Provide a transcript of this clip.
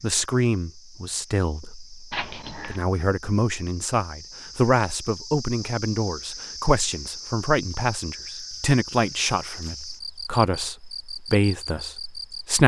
The scream was stilled, but now we heard a commotion inside, the rasp of opening cabin doors, questions from frightened passengers. Tinnick light shot from it, caught us, bathed us, snapped